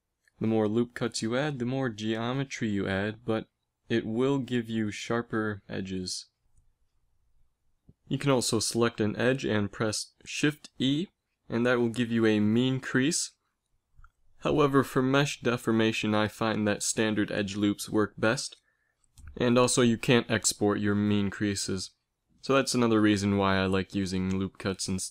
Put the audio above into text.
The more loop cuts you add, the more geometry you add, but it will give you sharper edges. You can also select an edge and press Shift-E, and that will give you a mean crease. However, for mesh deformation, I find that standard edge loops work best. And also you can't export your mean creases. So that's another reason why I like using loop cuts instead.